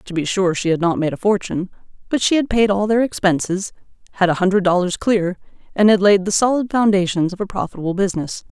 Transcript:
To be sure, she had not made a fortune, but she had paid all their expenses, had $100 clear, and had laid the solid foundations of a profitable business.